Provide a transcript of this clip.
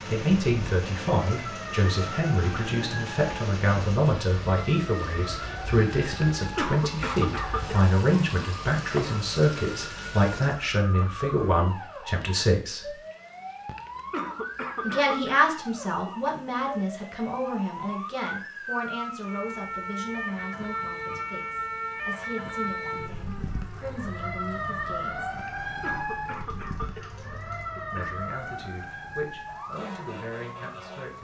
In 1835, Joseph Henry produced an effect on a galvanometer by ether waves through a distance of 20 feet by an arrangement of batteries and circuits like that shown in Figure 1, Chapter 6. Again he asked himself what madness had come over him, and again, for an answer, rose up the vision of Magdalen Crawford's face, as he had seen it that day, crimsoning beneath his gaze. Measuring altitude, which, owing to the varying atmospheric